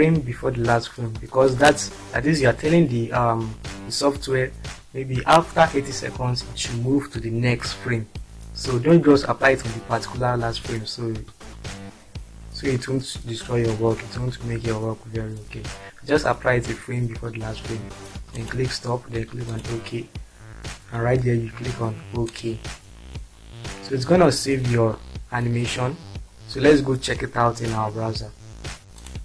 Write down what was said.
frame before the last frame, because that is, you are telling the software maybe after 80 seconds it should move to the next frame. So don't just apply it on the particular last frame, so it won't destroy your work, it won't make your work very okay. Just apply it a frame before the last frame, then click stop, then click on OK, and right there you click on OK. So it's gonna save your animation. So let's go check it out in our browser.